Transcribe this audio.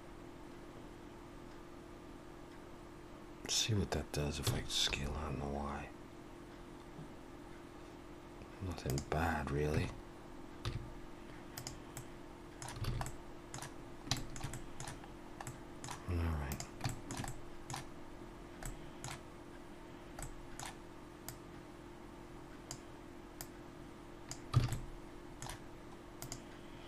Let's see what that does if I scale out on the Y. Nothing bad, really. Alright.